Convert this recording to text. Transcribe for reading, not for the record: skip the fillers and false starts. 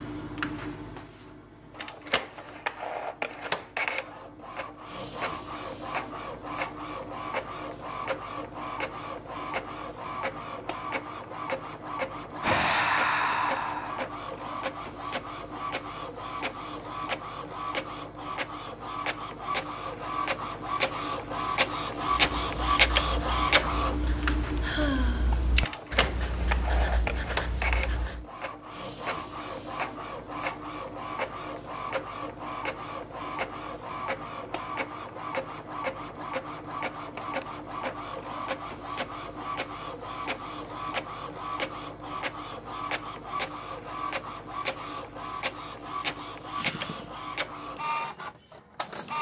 (no speech)